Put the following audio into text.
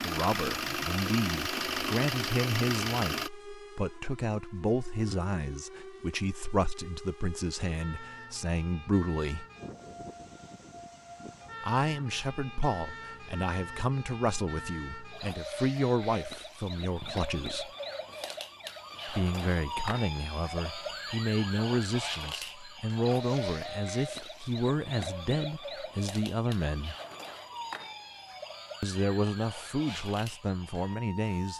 robber, indeed, granted him his life, but took out both his eyes, which he thrust into the prince's hand, saying brutally, "I am Shepherd Paul, and I have come to wrestle with you, and to free your wife from your clutches." Being very cunning, however, he made no resistance, and rolled over as if he were as dead as the other men. As there was enough food to last them for many days,